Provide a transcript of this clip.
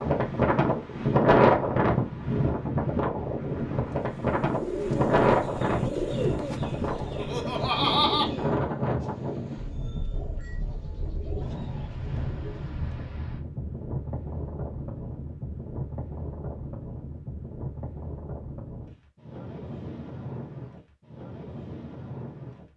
(no speech)